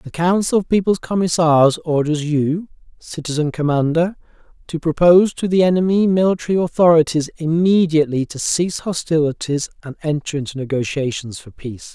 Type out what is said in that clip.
The Council of People's Commissars orders you, Citizen Commander, to propose to the enemy military authorities immediately to cease hostilities and enter into negotiations for peace.